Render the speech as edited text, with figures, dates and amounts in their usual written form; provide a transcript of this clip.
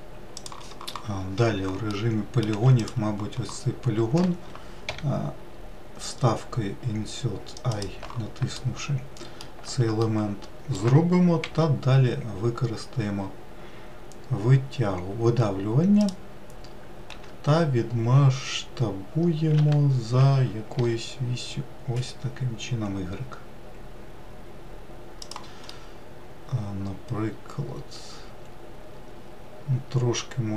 Далі в режимі полігонів, мабуть, ось цей полігон вставкою Insert I, натиснувши цей елемент, зробимо та далі використаємо витягу видавлювання та відмасштабуємо за якоюсь вісю ось таким чином Y. Наприклад, трошки